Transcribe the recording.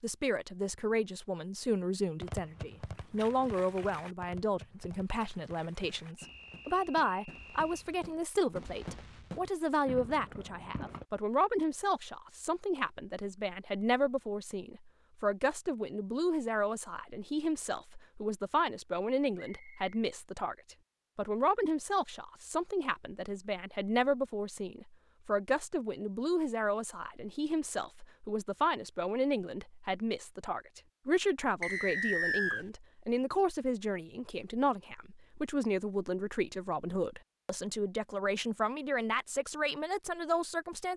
The spirit of this courageous woman soon resumed its energy, no longer overwhelmed by indulgence and compassionate lamentations. By the by, I was forgetting the silver plate. What is the value of that which I have? But when Robin himself shot, something happened that his band had never before seen. For a gust of wind blew his arrow aside, and he himself, who was the finest bowman in England, had missed the target. But when Robin himself shot, something happened that his band had never before seen. For a gust of wind blew his arrow aside, and he himself, who was the finest bowman in England, had missed the target. Richard travelled a great deal in England, and in the course of his journeying came to Nottingham, which was near the woodland retreat of Robin Hood. Listen to a declaration from me during that 6 or 8 minutes under those circumstances?